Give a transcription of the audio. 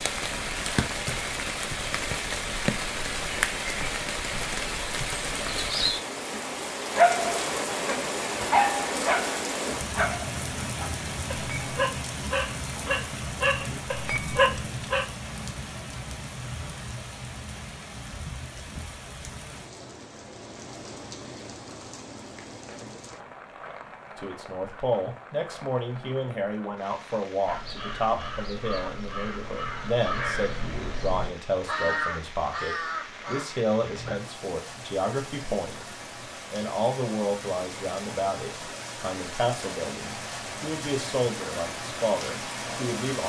To its North Pole. Next morning, Hugh and Harry went out for a walk to the top of the hill in the neighborhood. Then, said Hugh, drawing a telescope from his pocket, this hill is henceforth Geography Point, and all the world lies round about it, behind the castle building. He would be a soldier like his father. He would leave